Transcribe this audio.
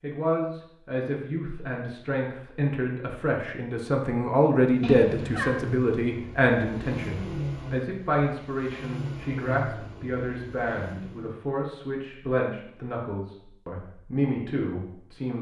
It was as if youth and strength entered afresh into something already dead to sensibility and intention. As if by inspiration, she grasped the other's band with a force which blenched the knuckles. Mimi, too, seemed